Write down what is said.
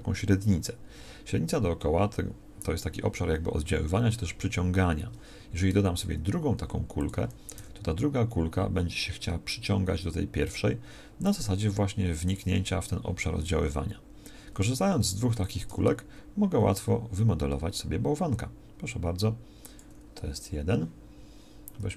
taką średnicę. Średnica dookoła to jest taki obszar jakby oddziaływania, czy też przyciągania. Jeżeli dodam sobie drugą taką kulkę, to ta druga kulka będzie się chciała przyciągać do tej pierwszej na zasadzie właśnie wniknięcia w ten obszar oddziaływania. Korzystając z dwóch takich kulek, mogę łatwo wymodelować sobie bałwanka. Proszę bardzo, to jest jeden. Weźmy